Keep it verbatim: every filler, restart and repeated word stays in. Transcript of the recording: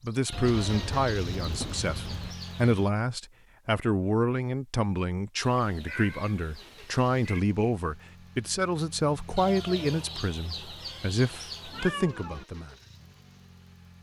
But this proves entirely unsuccessful, and at last, after whirling and tumbling, trying to creep under, trying to leap over, it settles itself quietly in its prison, as if to think about the matter.